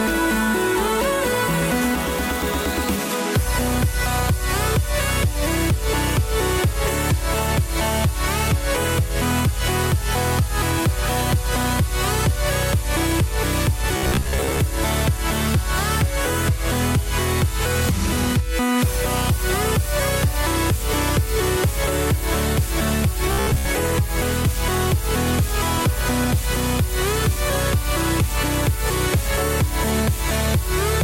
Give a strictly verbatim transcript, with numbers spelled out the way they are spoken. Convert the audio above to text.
(no speech)